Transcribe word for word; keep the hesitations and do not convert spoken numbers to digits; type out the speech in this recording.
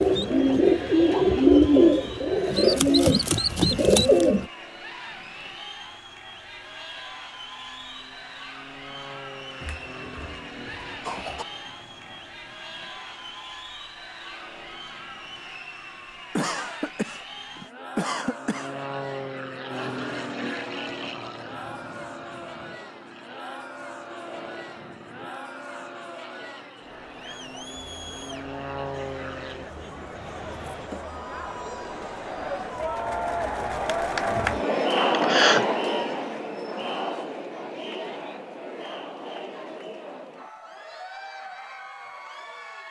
(no speech)